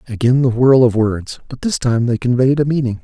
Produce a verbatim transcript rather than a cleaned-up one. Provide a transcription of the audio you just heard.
Again the whirl of words, but this time they conveyed a meaning.